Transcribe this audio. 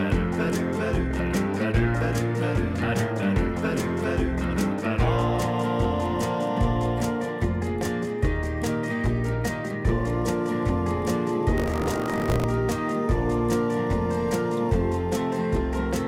(no speech)